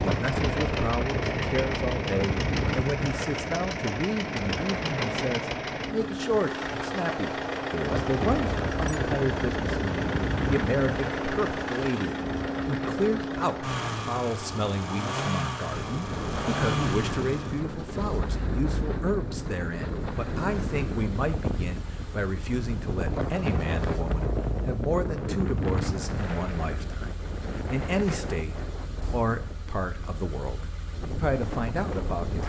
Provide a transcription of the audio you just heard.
messes with problems, cares all day, and when he sits down to read in the evening, he says, "Make it short and snappy." It was the wife of the retired businessman, the American perfect lady, who cleared out foul-smelling weeds from our garden because we wished to raise beautiful flowers and useful herbs therein. But I think we might begin by refusing to let any man or woman have more than 2 divorces in one lifetime, in any state or part of the world. Try to find out about his